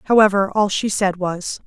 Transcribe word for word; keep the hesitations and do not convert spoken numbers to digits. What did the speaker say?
However, all she said was,